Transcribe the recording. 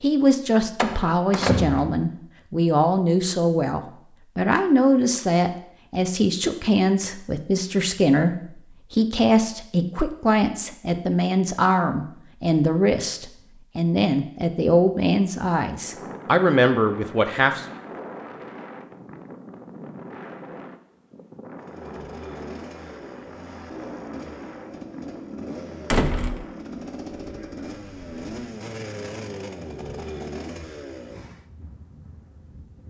He was just the polished gentleman we all knew so well, but I noticed that, as he shook hands with Mr. Skinner, he cast a quick glance at the man's arm and the wrist, and then at the old man's eyes. I remember with what half...